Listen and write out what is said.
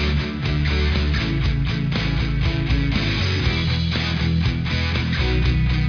(no speech)